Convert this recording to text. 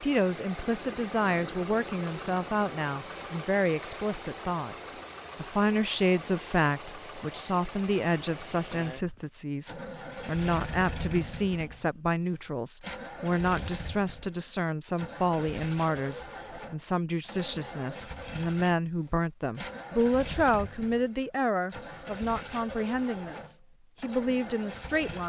Tito's implicit desires were working themselves out now in very explicit thoughts. The finer shades of fact, which soften the edge of such antitheses, are not apt to be seen except by neutrals, who are not distressed to discern some folly in martyrs, and some judiciousness in the men who burnt them. Boulatruelle committed the error of not comprehending this. He believed in the straight line